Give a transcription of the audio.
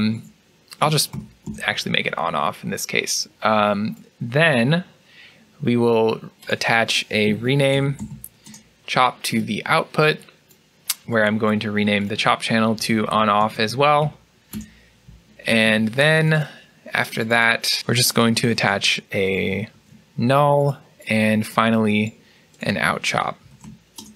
I'll just actually make it on-off in this case. Then we will attach a rename chop to the output, where I'm going to rename the chop channel to on-off as well. And then after that, we're just going to attach a null and finally an out chop.